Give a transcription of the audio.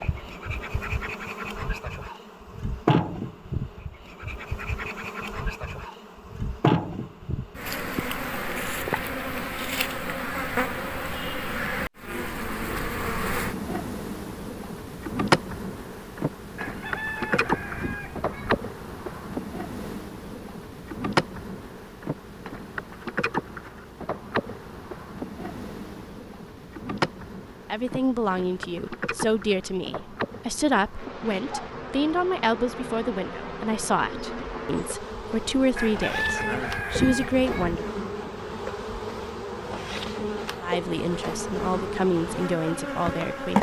Everything belonging to you, so dear to me. I stood up, went, leaned on my elbows before the window, and I saw it. For 2 or 3 days. She was a great wonder. Lively interest in all the comings and goings of all their acquaintances.